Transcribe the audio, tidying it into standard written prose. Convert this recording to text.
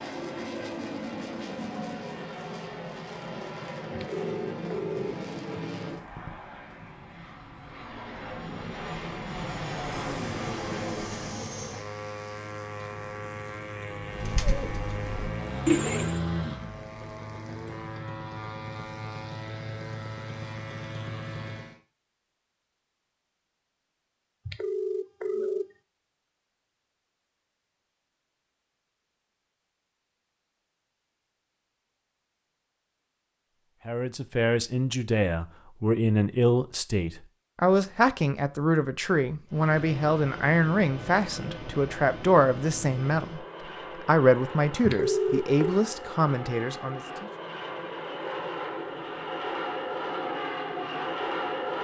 Herod's affairs in Judea were in an ill state. I was hacking at the root of a tree when I beheld an iron ring fastened to a trap door of this same metal. I read with my tutors, the ablest commentators on this teaching.